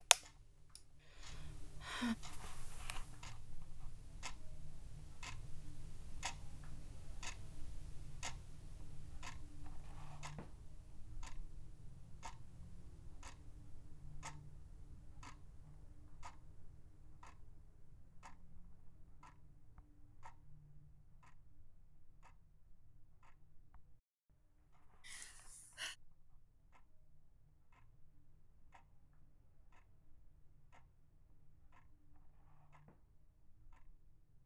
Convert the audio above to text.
(no speech)